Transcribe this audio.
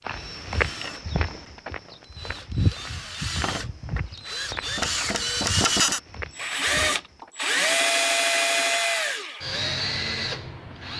(no speech)